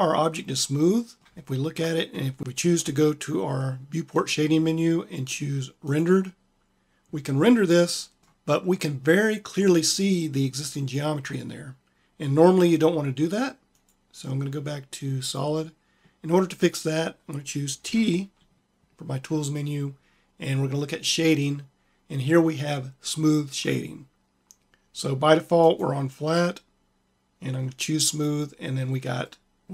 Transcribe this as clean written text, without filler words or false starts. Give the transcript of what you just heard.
our object is smooth. If we look at it and if we choose to go to our viewport shading menu and choose rendered, we can render this, but we can very clearly see the existing geometry in there. And normally you don't want to do that. So I'm going to go back to solid. In order to fix that, I'm going to choose T for my tools menu, and we're going to look at shading. And here we have smooth shading. So by default, we're on flat, and I'm going to choose smooth, and then we got